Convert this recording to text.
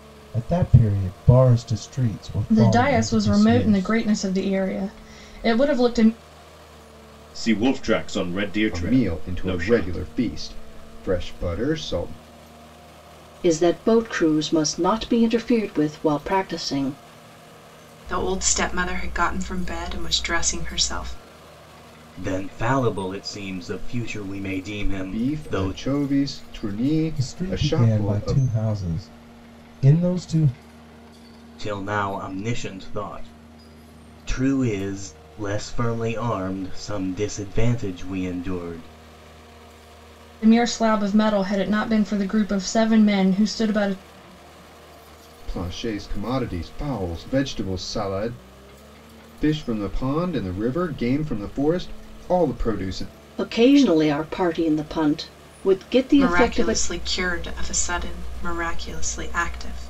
At that period, bars to streets were The dais was remote in the greatness of the area. It would have looked See wolf tracks on Red Deer Trail. A meal into a regular feast. Fresh butter, salt. Is that boat crews must not be interfered with while practicing. The old stepmother had gotten from bed and was dressing herself. The infallible, it seems, of future we may deem him. Beef, anchovies, tournée, a shop full of 2 houses. In those 2... Till now omniscient thought. True is, less firmly armed, some disadvantage we endured. A mere slab of metal had it not been for the group of 7 men who stood about Planchet's commodities, fowls, vegetables, salad, fish from the pond and the river, game from the forest, all the produce. Occasionally our party in the punt would get the effect of miraculously cured of a sudden, miraculously active.